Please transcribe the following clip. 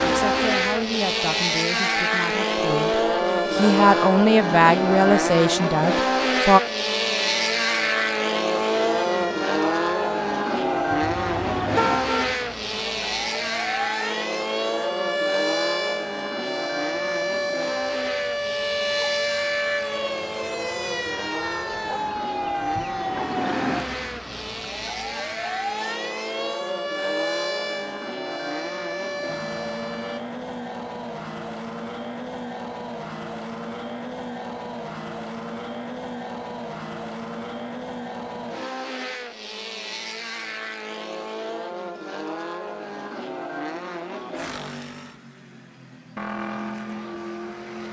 Except for how he had gotten there he could not have told. He had only a vague realization that, far